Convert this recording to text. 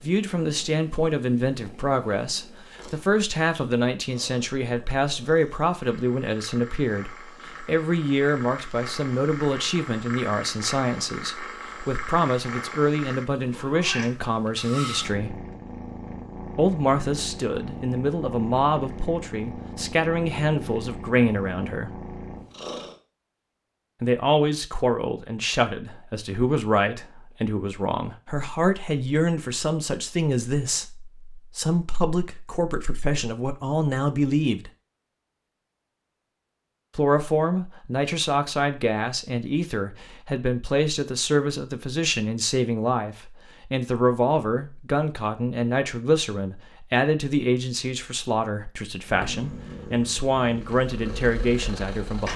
Viewed from the standpoint of inventive progress, the first half of the 19th century had passed very profitably when Edison appeared, every year marked by some notable achievement in the arts and sciences, with promise of its early and abundant fruition in commerce and industry. Old Martha stood in the middle of a mob of poultry, scattering handfuls of grain around her. And they always quarreled and shouted as to who was right and who was wrong. Her heart had yearned for some such thing as this, some public corporate profession of what all now believed. Chloroform, nitrous oxide gas, and ether had been placed at the service of the physician in saving life, and the revolver, gun cotton, and nitroglycerin added to the agencies for slaughter, twisted fashion, and swine grunted interrogations at her from behind.